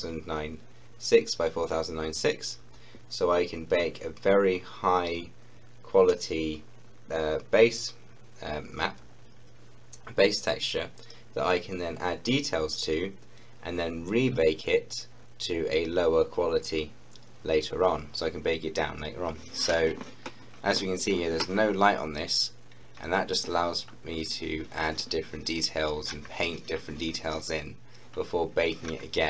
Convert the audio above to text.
4096 by 4096, so I can bake a very high quality base map, base texture that I can then add details to and then rebake it to a lower quality later on, so I can bake it down later on. So as we can see here, there's no light on this, and that just allows me to add different details and paint different details in before baking it again.